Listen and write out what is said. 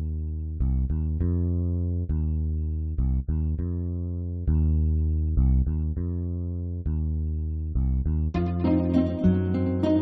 (no speech)